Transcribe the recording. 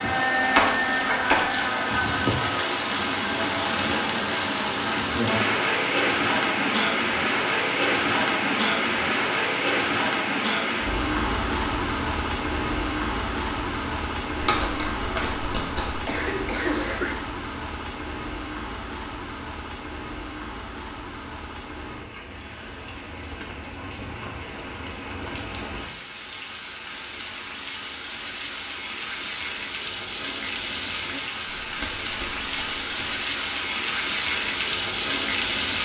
(no speech)